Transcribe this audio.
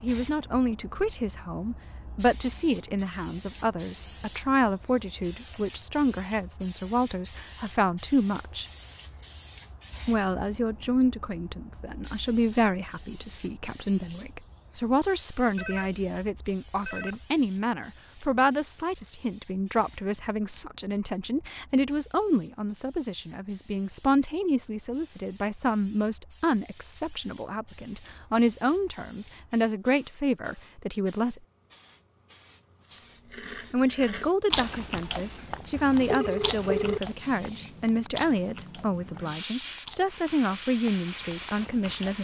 He was not only to quit his home, but to see it in the hands of others, a trial of fortitude which stronger heads than Sir Walter's have found too much. "Well, as your joint acquaintance, then, I shall be very happy to see Captain Benwick." Sir Walter spurned the idea of its being offered in any manner, forbade the slightest hint being dropped of his having such an intention, and it was only on the supposition of his being spontaneously solicited by some most unexceptionable applicant, on his own terms and as a great favour, that he would let it. And when she had scolded back her senses, she found the others still waiting for the carriage, and Mr. Elliot, always obliging, just setting off for Union Street on commission of